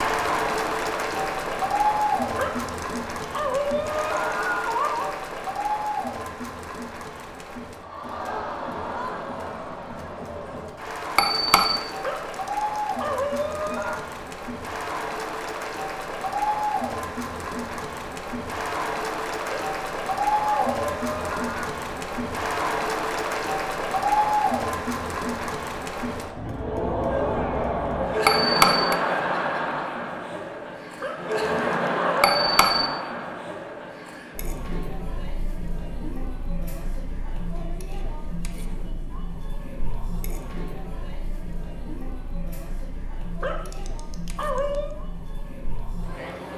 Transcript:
(no speech)